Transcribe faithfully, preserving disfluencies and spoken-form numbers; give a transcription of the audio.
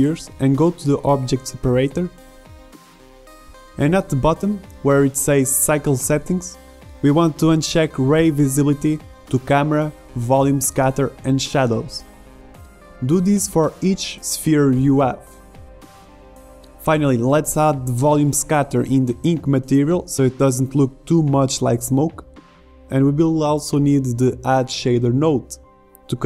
and go to the object separator, and at the bottom where it says cycle settings we want to uncheck ray visibility to camera, volume scatter and shadows. Do this for each sphere you have. Finally, let's add the volume scatter in the ink material so it doesn't look too much like smoke, and we will also need the add shader node.